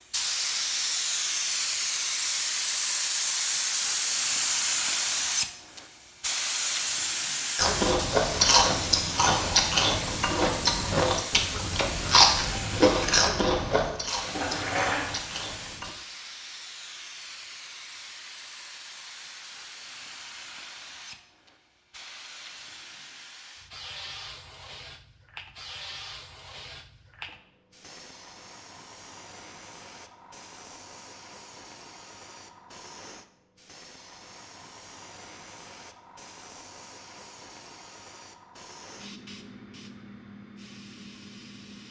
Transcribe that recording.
(no speech)